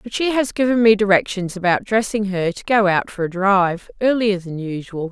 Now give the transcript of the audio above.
but she has given me directions about dressing her to go out for a drive earlier than usual.